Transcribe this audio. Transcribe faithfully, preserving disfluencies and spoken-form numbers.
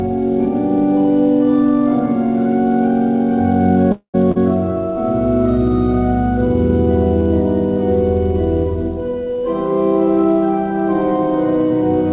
(no speech)